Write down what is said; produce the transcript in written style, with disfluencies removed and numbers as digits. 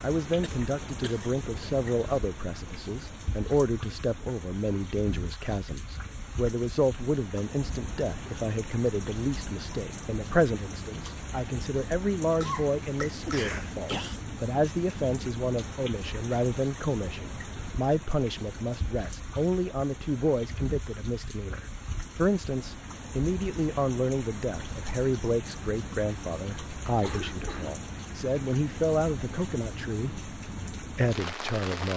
I was then conducted to the brink of several other precipices, and ordered to step over many dangerous chasms, where the result would have been instant death if I had committed the least mistake. In the present instance, I consider every large boy in this school at fault, but as the offense is one of omission rather than commission, my punishment must rest only on the 2 boys convicted of misdemeanor. For instance, immediately on learning the death of Harry Blake's great-grandfather, I issued a call. Said when he fell out of the coconut tree, added Charles Melton.